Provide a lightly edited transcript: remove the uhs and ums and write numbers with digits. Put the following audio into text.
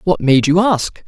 What made you ask?